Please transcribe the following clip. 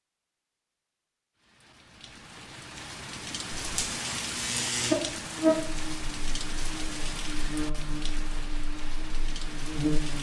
(no speech)